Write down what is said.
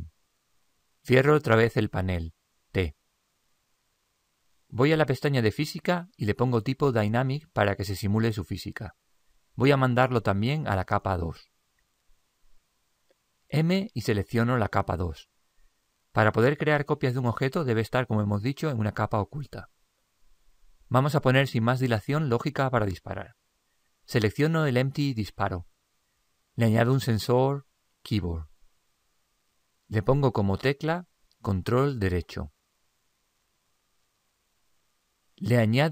Cierro otra vez el panel. T. Voy a la pestaña de física y le pongo tipo Dynamic para que se simule su física. Voy a mandarlo también a la capa 2. M y selecciono la capa 2. Para poder crear copias de un objeto debe estar, como hemos dicho, en una capa oculta. Vamos a poner sin más dilación lógica para disparar. Selecciono el Empty y disparo. Le añado un sensor Keyboard. Le pongo como tecla Control derecho. Le añado